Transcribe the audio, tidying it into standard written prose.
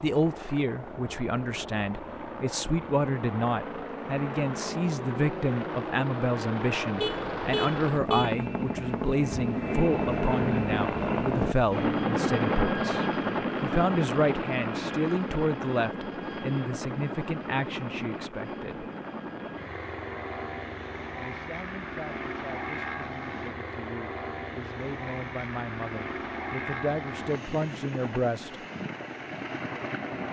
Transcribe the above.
The old fear, which we understand, yet Sweetwater did not, had again seized the victim of Amabel's ambition, and under her eye, which was blazing full upon him now, with a fell and steady purpose, he found his right hand stealing toward the left in the significant action she expected. The astounding fact which I just communicated to you was made known by my mother, with the dagger still plunged in her breast.